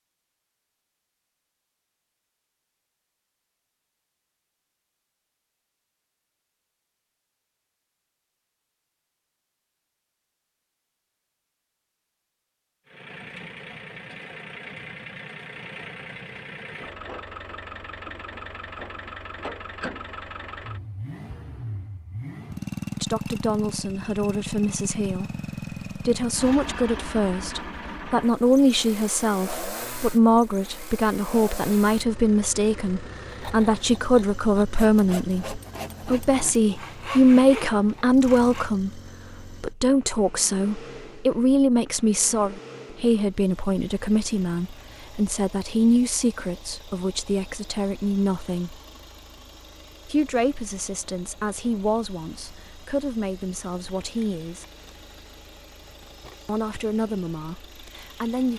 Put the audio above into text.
Dr. Donaldson had ordered for Mrs. Hale did her so much good at first that not only she herself, but Margaret began to hope that he might have been mistaken and that she could recover permanently. "Oh, Bessie, you may come and welcome, but don't talk so. It really makes me sorry." He had been appointed a committee man and said that he knew secrets of which the exoteric knew nothing. Hugh Draper's assistants, as he was once, could have made themselves what he is. One after another, Mamma, and then you